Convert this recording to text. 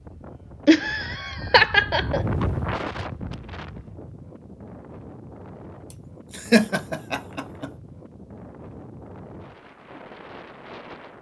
(no speech)